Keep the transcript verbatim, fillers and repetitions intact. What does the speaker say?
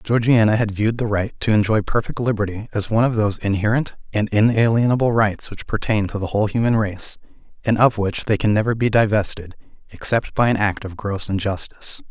Georgiana had viewed the right to enjoy perfect liberty as one of those inherent and inalienable rights which pertain to the whole human race, and of which they can never be divested, except by an act of gross injustice.